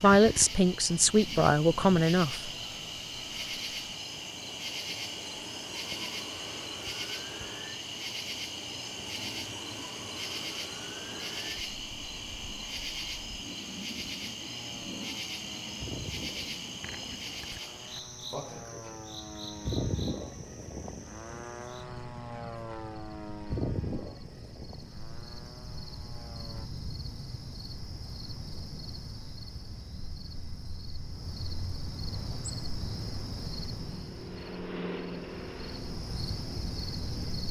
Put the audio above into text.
Violets, pinks and sweetbriar were common enough.